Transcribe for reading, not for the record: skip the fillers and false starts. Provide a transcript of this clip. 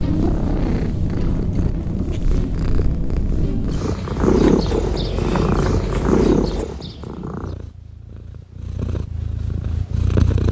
(no speech)